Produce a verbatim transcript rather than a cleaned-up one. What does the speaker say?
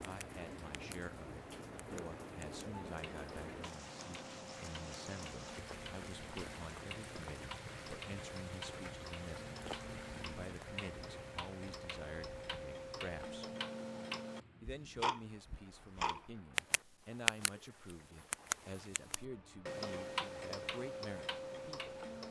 I had my share of it, for as soon as I got back in my seat in the assembly, I was put on every committee for answering his speeches and messages, and by the committees always desired to make drafts. He then showed me his piece for my opinion, and I much approved it, as it appeared to me to have great merit.